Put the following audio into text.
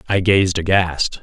I gazed aghast.